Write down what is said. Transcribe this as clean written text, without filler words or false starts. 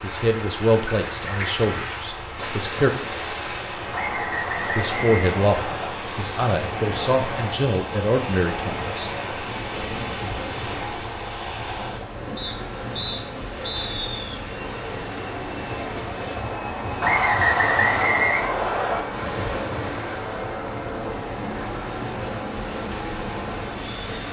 His head was well placed on his shoulders, his careful, his forehead lofty, his eye, though soft and gentle at ordinary times,